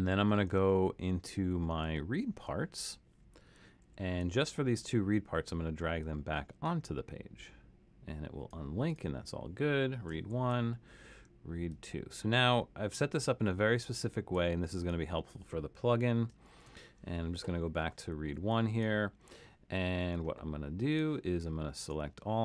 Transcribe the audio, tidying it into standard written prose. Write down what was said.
And then I'm going to go into my read parts. And just for these two read parts, I'm going to drag them back onto the page. And it will unlink, and that's all good. Read 1, read 2. So now I've set this up in a very specific way, and this is going to be helpful for the plugin. And I'm just going to go back to read 1 here. And what I'm going to do is I'm going to select all.